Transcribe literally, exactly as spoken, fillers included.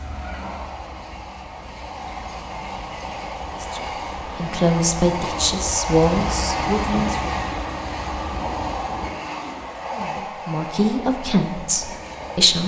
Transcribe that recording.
Enclosed by ditches, walls, woodland, Marquis of Kent, Bisham